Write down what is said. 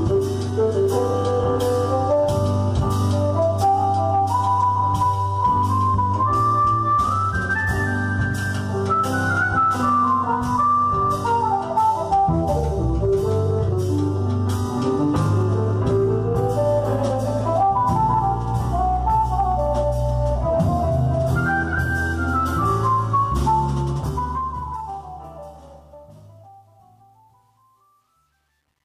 (no speech)